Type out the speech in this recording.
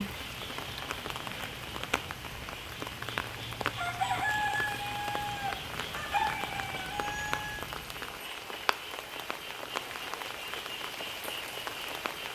(no speech)